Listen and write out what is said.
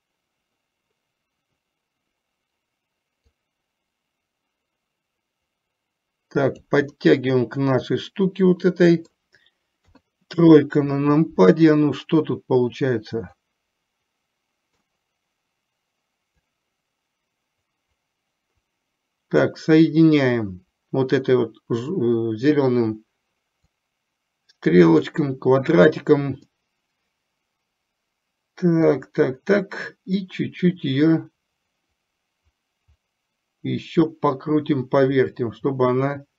Так, подтягиваем к нашей штуке вот этой. Тройка на нампаде. Ну что тут получается? Так, соединяем вот этой вот зеленым стрелочком, квадратиком. Так. И чуть-чуть ее еще покрутим, повертим, чтобы она